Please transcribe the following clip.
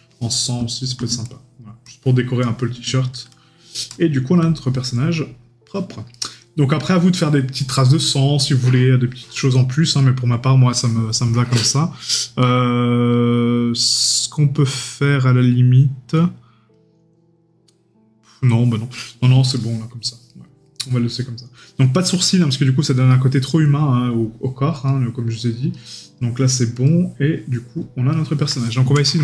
ensemble aussi, ça peut être sympa. Voilà, juste pour décorer un peu le t-shirt. Et du coup, on a notre personnage propre. Donc après, à vous de faire des petites traces de sang, si vous voulez, des petites choses en plus, hein, mais pour ma part, moi, ça me va comme ça. Ce qu'on peut faire à la limite... Non, bah non. Non, c'est bon, là, comme ça. Ouais. On va le laisser comme ça. Donc pas de sourcils, hein, parce que du coup, ça donne un côté trop humain hein, au corps, hein, comme je vous ai dit. Donc là, c'est bon, et du coup, on a notre personnage. Donc on va essayer